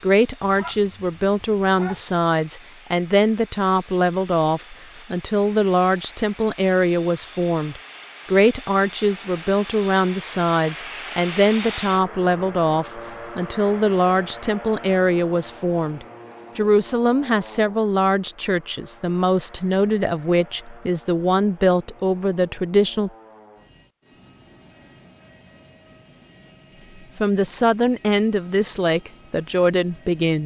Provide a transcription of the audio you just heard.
Great arches were built around the sides, and then the top leveled off until the large temple area was formed. Great arches were built around the sides, and then the top leveled off until the large temple area was formed. Jerusalem has several large churches, the most noted of which is the one built over the traditional. From the southern end of this lake, the Jordan begins.